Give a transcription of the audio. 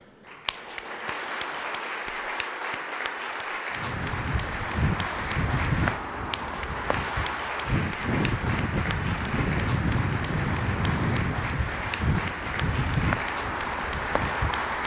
(no speech)